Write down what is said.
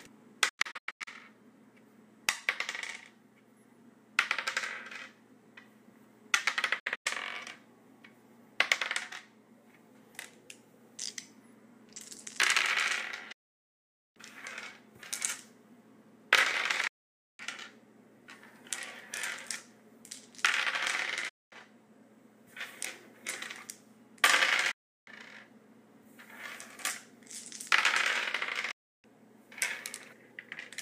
(no speech)